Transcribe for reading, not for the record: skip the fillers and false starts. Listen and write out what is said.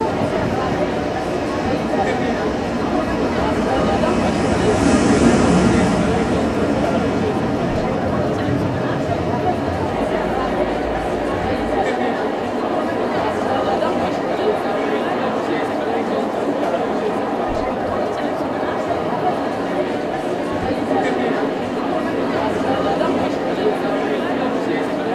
(no speech)